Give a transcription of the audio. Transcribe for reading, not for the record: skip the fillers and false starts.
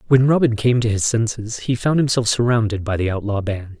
When Robin came to his senses, he found himself surrounded by the outlaw band.